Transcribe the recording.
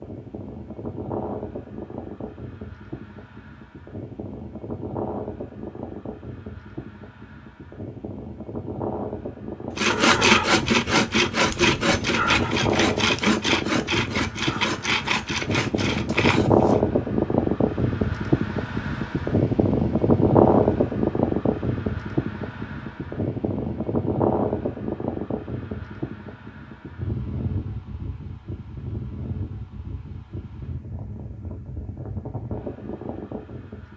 (no speech)